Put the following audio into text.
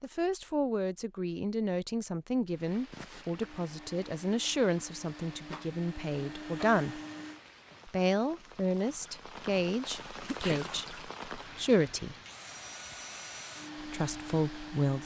The first 4 words agree in denoting something given or deposited as an assurance of something to be given, paid, or done. Bail, earnest, gage, pledge, surety. Trustful wills.